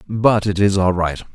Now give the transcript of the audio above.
But it is alright.